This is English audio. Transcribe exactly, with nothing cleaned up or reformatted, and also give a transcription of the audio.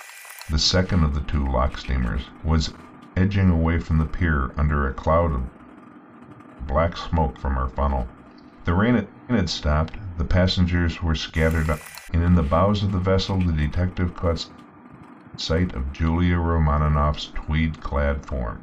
The second of the two loch steamers was edging away from the pier under a cloud of black smoke from her funnel. The rain had stopped, the passengers were scattered up, and in the bows of the vessel the detective caught sight of Julia Romaninof's tweed-clad form.